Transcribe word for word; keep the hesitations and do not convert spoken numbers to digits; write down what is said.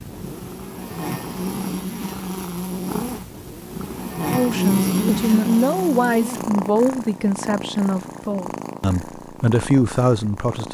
Oceans which in no wise involve the conception of thought. Um, and a few thousand Protestant